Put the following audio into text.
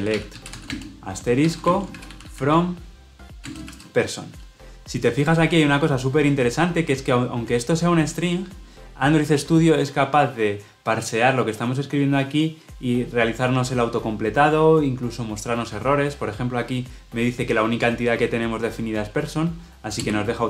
select asterisco from person. Si te fijas aquí hay una cosa súper interesante, que es que aunque esto sea un string, Android Studio es capaz de parsear lo que estamos escribiendo aquí y realizarnos el autocompletado, incluso mostrarnos errores. Por ejemplo, aquí me dice que la única entidad que tenemos definida es person, así que nos deja